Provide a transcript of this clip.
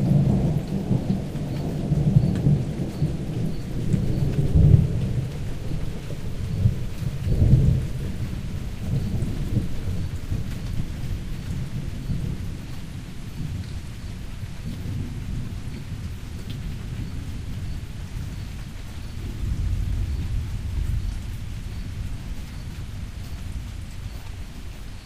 (no speech)